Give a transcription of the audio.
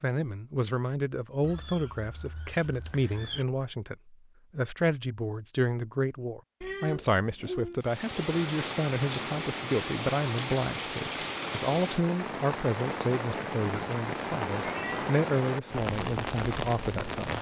Van Emmon was reminded of old photographs of cabinet meetings in Washington, of strategy boards during the Great War. "I am sorry, Mr. Swift, that I have to believe your son and his accomplice guilty, but I am obliged to, as all of whom are present, save Mr. Faber and his father, met early this morning and decided to offer that sum.